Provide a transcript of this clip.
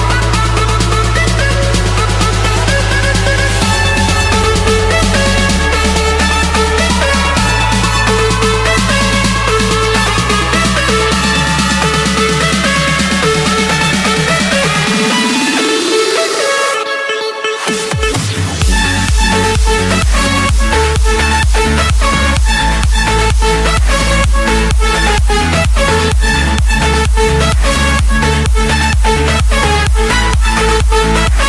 (no speech)